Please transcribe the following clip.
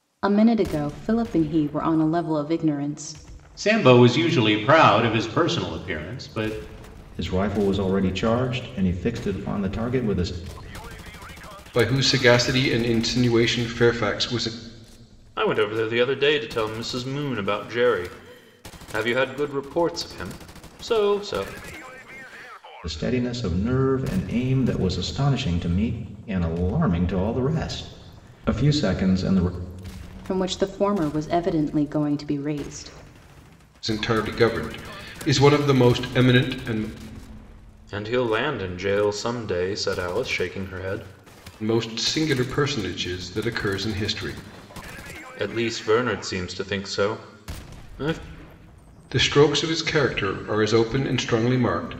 A minute ago, Philip and he were on a level of ignorance. Sambo was usually proud of his personal appearance, but his rifle was already charged, and he fixed it upon the target with his... By whose sagacity and insinuation Fairfax was... I went over there the other day to tell Mrs. Moon about Jerry. Have you had good reports of him? So. The steadiness of nerve and aim that was astonishing to me and alarming to all the rest. A few seconds and the... From which the former was evidently going to be raised. Is entirely governed, is one of the most eminent and he'll land in jail someday, said Alice, shaking her head. Most singular personages that occurs in history. At least Bernard seems to think so. The strokes of his character are as open and strongly marked